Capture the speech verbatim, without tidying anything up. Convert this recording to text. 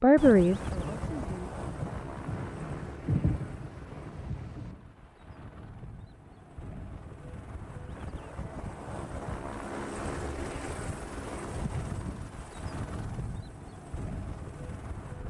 Burberry.